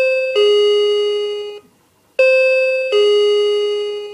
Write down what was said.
(no speech)